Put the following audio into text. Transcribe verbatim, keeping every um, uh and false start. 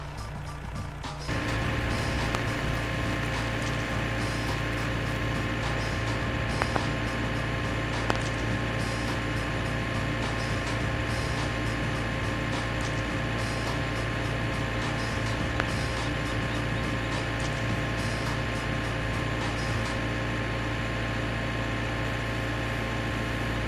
(no speech)